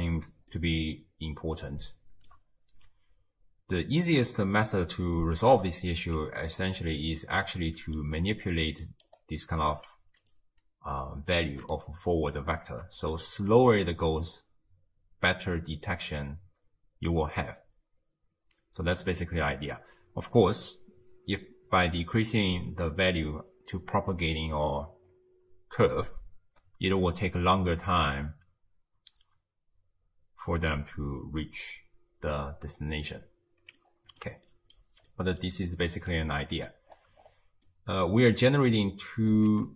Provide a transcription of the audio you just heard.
seems to be important. The easiest method to resolve this issue essentially is actually to manipulate this kind of value of a forward vector. So slower it goes, better detection you will have. So that's basically the idea. Of course, if by decreasing the value to propagating your curve, it will take a longer time for them to reach the destination. Okay, but this is basically an idea. We are generating two